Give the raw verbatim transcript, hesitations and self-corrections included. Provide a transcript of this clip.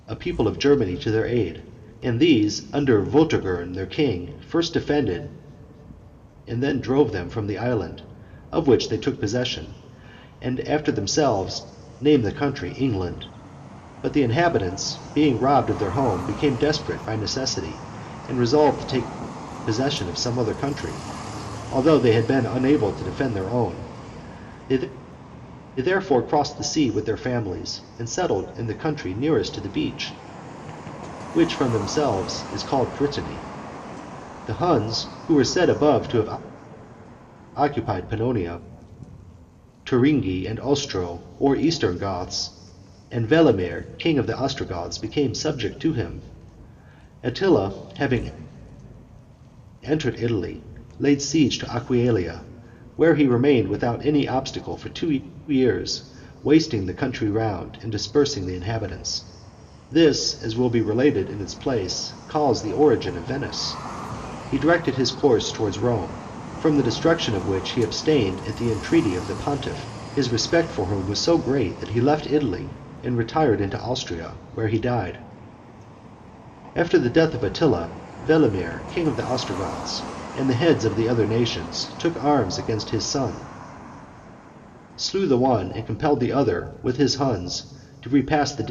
a people of Germany, to their aid, and these, under Vortigern their king, first defended and then drove them from the island, of which they took possession, and after themselves named the country England. But the inhabitants, being robbed of their home, became desperate by necessity, and resolved to take possession of some other country, although they had been unable to defend their own. They, th they therefore crossed the sea with their families, and settled in the country nearest to the beach, which from themselves is called Brittany. The Huns, who were said above to have occupied Pannonia, Thuringi and Ostro, or Eastern Goths, and Velamir, king of the Ostrogoths, became subject to him. Attila, having entered Italy, laid siege to Aquileia, where he remained without any obstacle for two years, wasting the country round and dispersing the inhabitants. This, as will be related in its place, caused the origin of Venice. He directed his course towards Rome, from the destruction of which he abstained at the entreaty of the pontiff. His respect for whom was so great that he left Italy and retired into Austria, where he died. After the death of Attila, Velamir, king of the Ostrogoths, and the heads of the other nations took arms against his son, slew the one, and compelled the other, with his Huns, to repass the